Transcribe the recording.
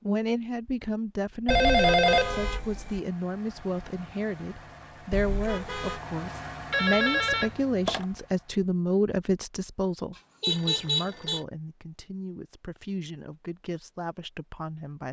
When it had become definitely known that such was the enormous wealth inherited, there were, of course, many speculations as to the mode of its disposal. King was remarkable in the continuous profusion of good gifts lavished upon him by